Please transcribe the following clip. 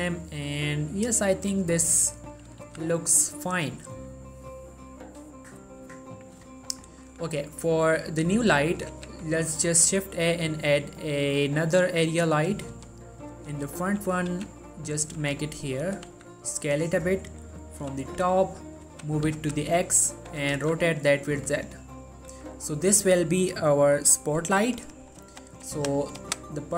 And yes, I think this looks fine. Okay, for the new light, let's just shift A and add another area light. In the front one, just make it here, scale it a bit from the top, move it to the X and rotate that with Z. So this will be our spotlight. So the